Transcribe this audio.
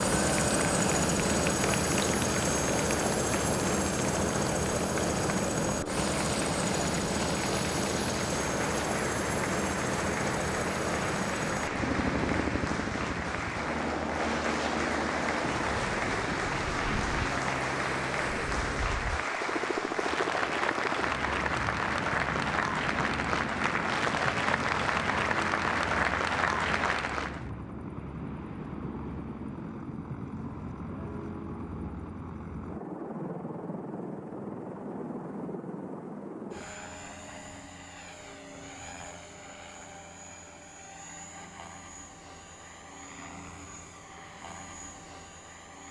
(no speech)